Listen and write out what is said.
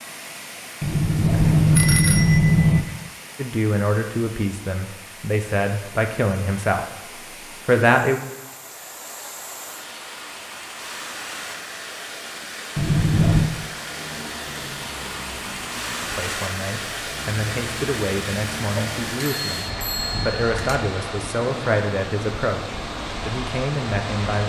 could do in order to appease them, they said, by killing himself. For that it place one night, and then hasted away the next morning to Jerusalem. But Aristobulus was so affrighted at his approach, that he came and met him by